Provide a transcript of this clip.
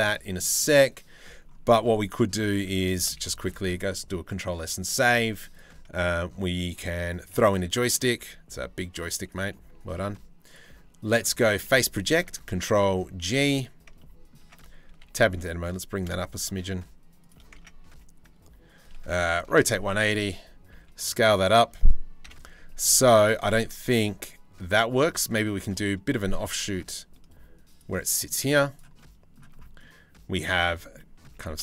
that in a sec. But what we could do is just quickly go do a Control S and save. We can throw in a joystick. It's a big joystick, mate. Well done. Let's go face project, Control G. Tab into edit mode. Let's bring that up a smidgen. Rotate 180. Scale that up. So I don't think that works. Maybe we can do a bit of an offshoot where it sits here. We have